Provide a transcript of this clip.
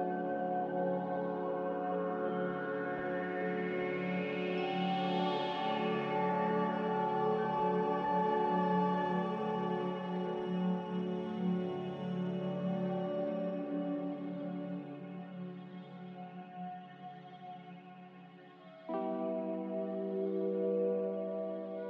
(no speech)